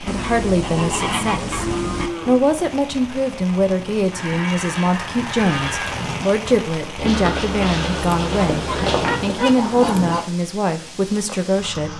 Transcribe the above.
had hardly been a success, nor was it much improved in wit or gaiety when Mrs. Montacute Jones, Lord Giblet, and Jack De Baron had gone away, and King and Holdenough and his wife, with Mr. Groschut,